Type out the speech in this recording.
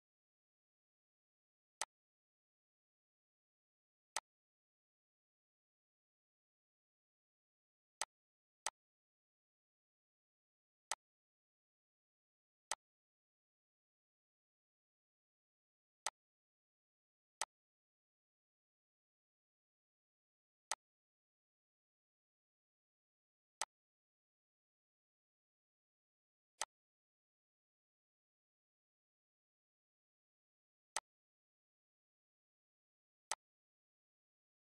(no speech)